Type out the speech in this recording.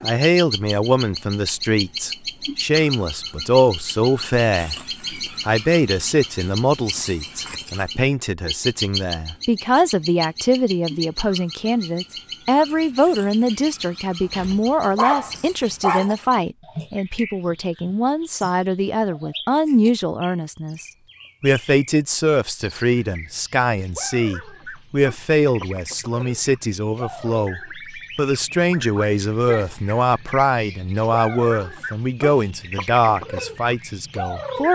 I hailed me a woman from the street, shameless but oh so fair. I bade her sit in the model seat, and I painted her sitting there. Because of the activity of the opposing candidates, every voter in the district had become more or less interested in the fight, and people were taking one side or the other with unusual earnestness. We are fated serfs to freedom, sky and sea. We have failed where slummy cities overflow. But the stranger ways of earth know our pride and know our worth, and we go into the dark as fighters go.